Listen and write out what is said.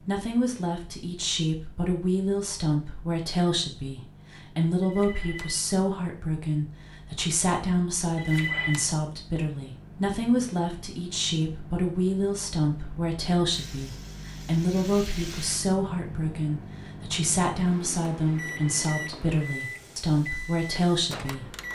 Nothing was left to eat sheep but a wee little stump where a tail should be, and little Bo Peep was so heartbroken that she sat down beside them and sobbed bitterly. Nothing was left to eat sheep but a wee little stump where a tail should be, and little Bo Peep was so heartbroken that she sat down beside them and sobbed bitterly. Stump where a tail should be.